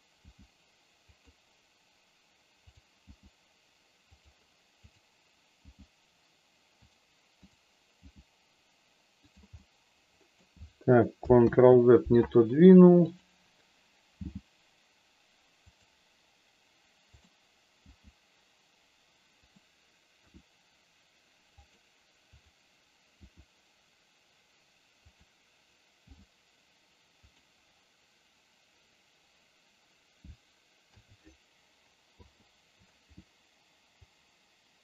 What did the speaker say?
Так, Ctrl-Z не то двинул.